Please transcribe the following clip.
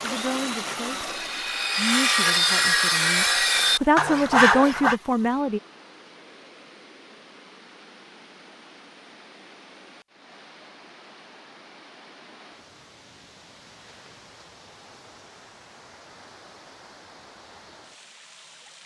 Knew she was a partnership to me, without so much as going through the formality.